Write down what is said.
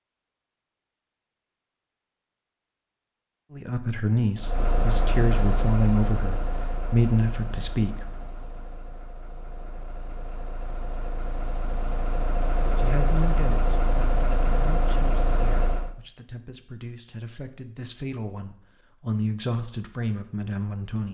Looking up at her niece, whose tears were falling over her, made an effort to speak. She had no doubt that the violent change in the air which the tempest produced had effected this fatal one on the exhausted frame of Madame Montoni.